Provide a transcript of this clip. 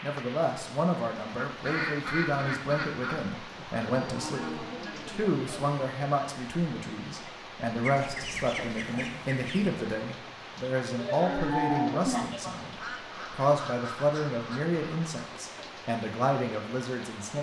Nevertheless, one of our number bravely threw down his blanket with him and went to sleep. 2 swung their hammocks between the trees, and the rest slept in the heat of the day. There is an all-pervading rustling sound, caused by the fluttering of myriad insects and the gliding of lizards and snakes.